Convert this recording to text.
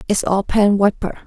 is open wiper.